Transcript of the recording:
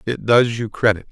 it does you credit.